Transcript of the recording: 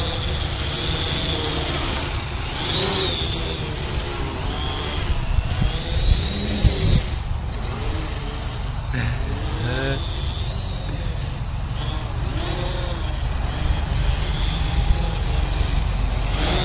(no speech)